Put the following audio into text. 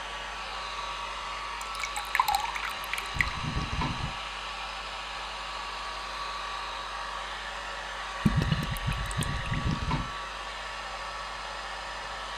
(no speech)